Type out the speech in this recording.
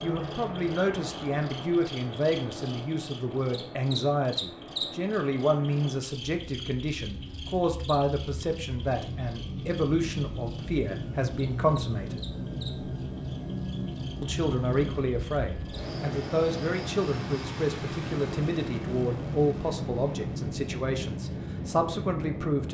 You have probably noticed the ambiguity and vagueness in the use of the word anxiety. Generally, one means a subjective condition caused by the perception that an evolution of fear has been consummated. Children are equally afraid, and that those very children who express particular timidity toward all possible objects and situations subsequently prove to